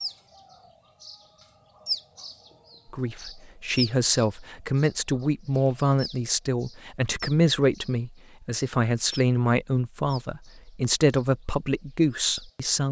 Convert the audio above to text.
Grief, she herself, commenced to weep more violently still, and to commiserate me, as if I had slain my own father, instead of a public goose.